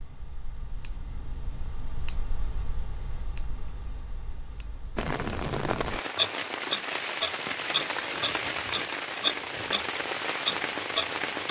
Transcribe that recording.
(no speech)